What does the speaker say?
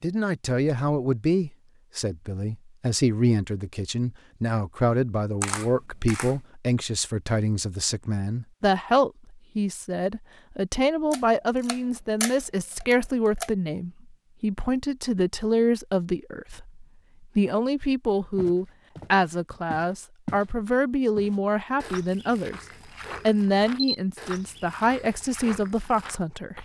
"Didn't I tell you how it would be?" said Billy, as he re-entered the kitchen, now crowded by the work people, anxious for tidings of the sick man. "The help," he said, "attainable by other means than this is scarcely worth the name." He pointed to the tillers of the earth, the only people who, as a class, are proverbially more happy than others. And then he instanced the high ecstasies of the fox hunter.